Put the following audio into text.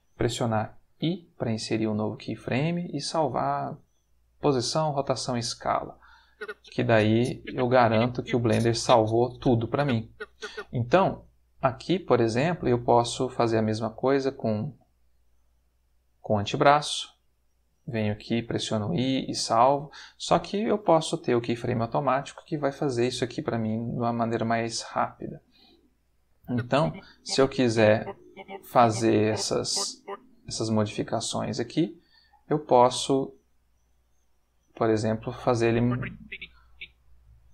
pressionar I para inserir um novo keyframe e salvar posição, rotação e escala. Que daí eu garanto que o Blender salvou tudo para mim. Então, aqui, por exemplo, eu posso fazer a mesma coisa com o antebraço. Venho aqui, pressiono I e salvo. Só que eu posso ter o keyframe automático que vai fazer isso aqui para mim de uma maneira mais rápida. Então, se eu quiser fazer essas modificações aqui, eu posso, por exemplo, fazer ele